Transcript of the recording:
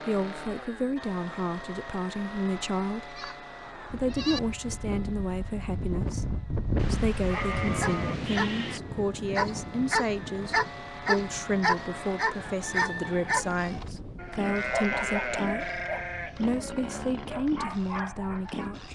The old folk were very downhearted at parting from their child, but they did not wish to stand in the way of her happiness, so they gave their consent. Kings, courtiers, and sages all trembled before the professors of the dread science. Failed to tempt his appetite. No sweet sleep came to him on his downy couch.